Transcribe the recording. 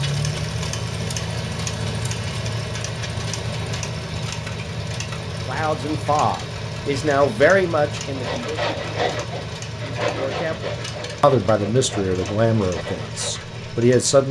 Clouds and fog is now very much in the condition of bothered by the mystery or the glamour of things. But he had suddenly